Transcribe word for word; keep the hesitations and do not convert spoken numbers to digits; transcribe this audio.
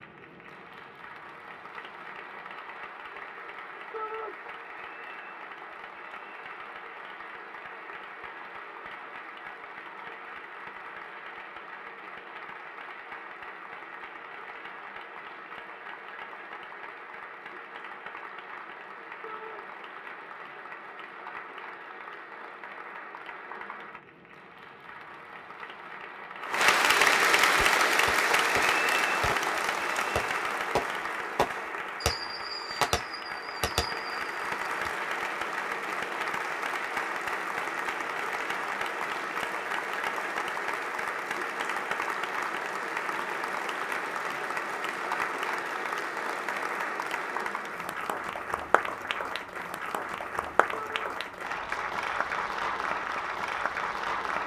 (no speech)